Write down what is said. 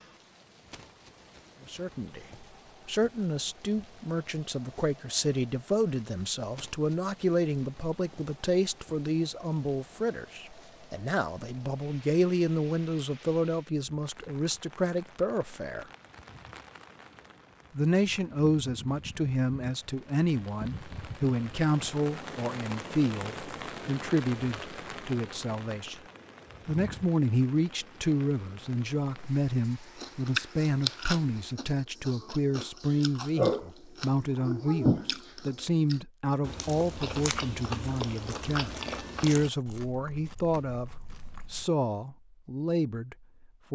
Certainty. Certain astute merchants of the Quaker City devoted themselves to inoculating the public with a taste for these humble fritters, and now they bubble gaily in the windows of Philadelphia's most aristocratic thoroughfare. The nation owes as much to him as to any one who in council or in field contributed to its salvation. The next morning he reached Two Rivers, and Jacques met him with a span of ponies attached to a queer spring vehicle mounted on wheels that seemed out of all proportion to the body of the carriage. Years of war he thought of, saw, labored for